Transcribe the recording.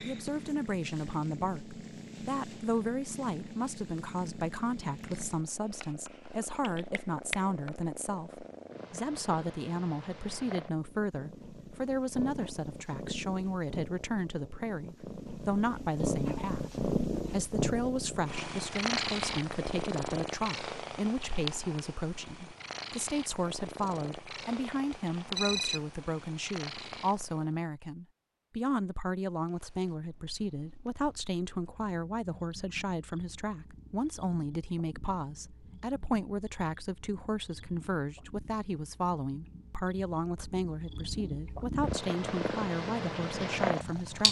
he observed an abrasion upon the bark. That, though very slight, must have been caused by contact with some substance, as hard, if not sounder, than itself. Zeb saw that the animal had proceeded no further, for there was another set of tracks showing where it had returned to the prairie, though not by the same path. As the trail was fresh, the strange horseman could take it up at a trot, in which pace he was approaching. The States horse had followed, and behind him the roadster with the broken shoe, also an American. Beyond, the party along with Spangler had proceeded, without staying to inquire why the horse had shied from his track. Once only did he make pause, at a point where the tracks of 2 horses converged with that he was following. The party along with Spangler had proceeded, without staying to inquire why the horse had shied from his track.